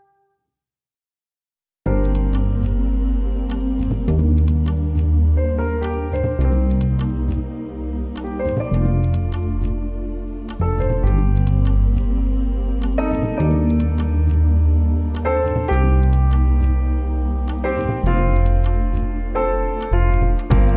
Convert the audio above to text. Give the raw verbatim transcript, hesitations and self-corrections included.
(no speech)